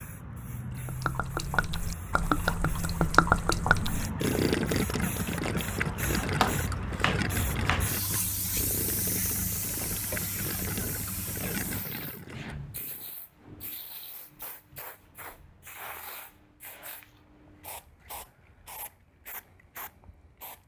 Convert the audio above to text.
(no speech)